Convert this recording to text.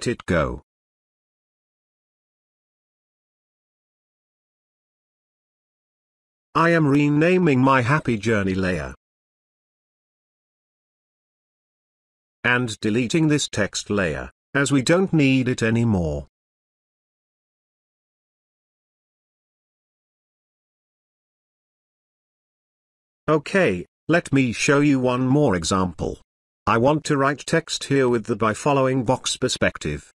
let it go. I am renaming my happy journey layer. And deleting this text layer, as we don't need it anymore. Okay, let me show you one more example. I want to write text here with the by following box perspective.